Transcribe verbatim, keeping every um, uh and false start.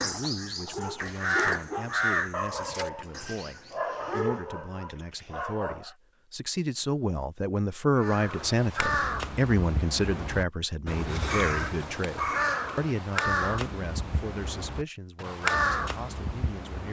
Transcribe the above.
a ruse which Mister Young found absolutely necessary to employ in order to blind the Mexican authorities, succeeded so well that when the fur arrived at Santa Fe, everyone considered the trappers had made a very good trade. The party had not been long at rest before their suspicions were aroused that hostile Indians were near